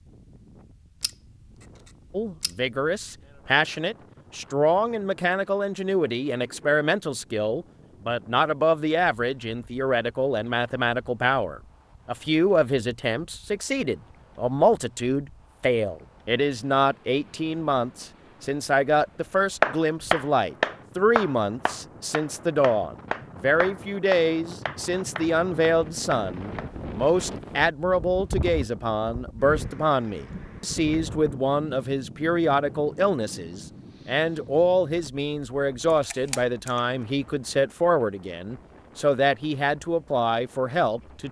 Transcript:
Vigorous, passionate, strong in mechanical ingenuity and experimental skill, but not above the average in theoretical and mathematical power. A few of his attempts succeeded. A multitude failed. It is not 18 months since I got the first glimpse of light. 3 months since the dawn. Very few days since the unveiled sun, most admirable to gaze upon, burst upon me, seized with one of his periodical illnesses, and all his means were exhausted by the time he could set forward again, so that he had to apply for help to